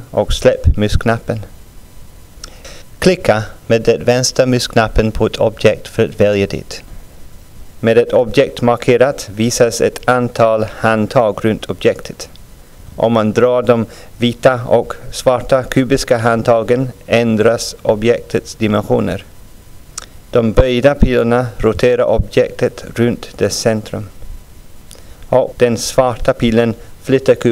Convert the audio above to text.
och släpp musknappen. Klicka med den vänstra musknappen på ett objekt för att välja det. Med ett objekt markerat visas ett antal handtag runt objektet. Om man drar de vita och svarta kubiska handtagen ändras objektets dimensioner. De böjda pilarna roterar objektet runt dess centrum. Och den svarta pilen flyttar kuben